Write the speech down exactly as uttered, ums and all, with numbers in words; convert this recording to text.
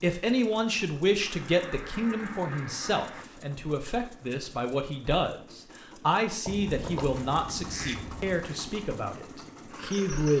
If any one should wish to get the kingdom for himself, and to effect this by what he does, I see that he will not succeed. I care to speak about it. He who